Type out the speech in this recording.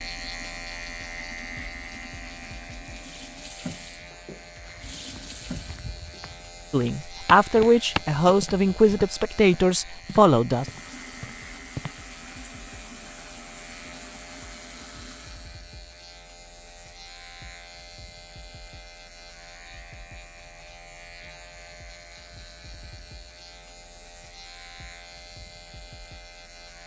After which, a host of inquisitive spectators followed us.